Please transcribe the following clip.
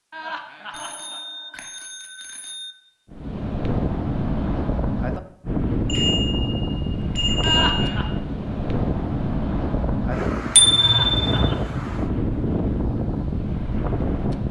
(no speech)